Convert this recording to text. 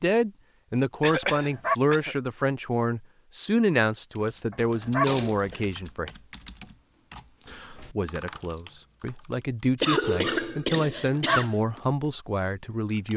dead, and the corresponding flourish of the French horn soon announced to us that there was no more occasion for him. Was at a close, like a duteous knight, until I send some more humble squire to relieve you